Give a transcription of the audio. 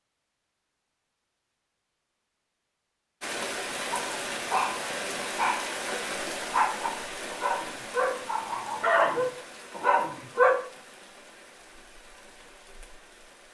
(no speech)